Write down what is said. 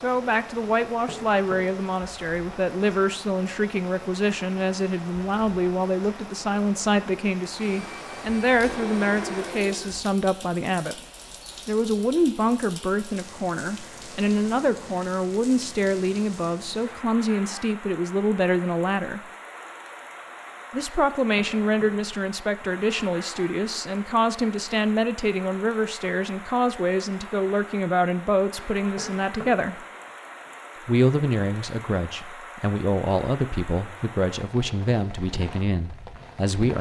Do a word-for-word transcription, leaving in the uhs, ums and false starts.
Go back to the whitewashed library of the monastery with that liver still in shrieking requisition, as it had been loudly while they looked at the silent sight they came to see, and there, through the merits of the case, as summed up by the abbot. There was a wooden bunk or berth in a corner, and in another corner a wooden stair leading above, so clumsy and steep that it was little better than a ladder. This proclamation rendered Mister Inspector additionally studious, and caused him to stand meditating on river stairs and causeways, and to go lurking about in boats, putting this and that together. We owe the Veneerings a grudge, and we owe all other people the grudge of wishing them to be taken in, as we are